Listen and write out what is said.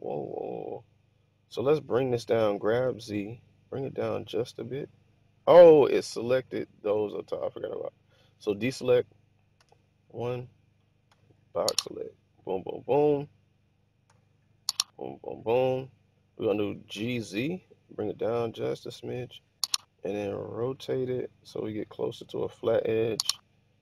Whoa. So let's bring this down. Grab Z. Bring it down just a bit. Oh, it selected those up top. I forgot about. So deselect 1. Box select. Boom, boom, boom. Boom, boom, boom. We're going to do GZ. Bring it down just a smidge. And then rotate it so we get closer to a flat edge.